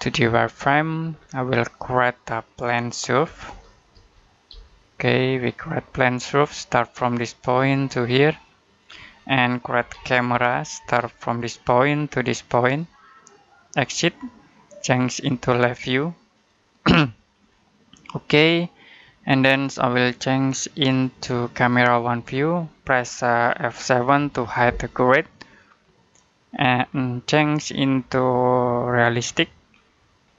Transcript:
To the wireframe, I will create a plane surf. Okay, we create plane surf, start from this point to here, and create camera, start from this point to this point. Exit, change into left view. Okay, and then I will change into camera one view. Press F7 to hide the grid, and change into realistic.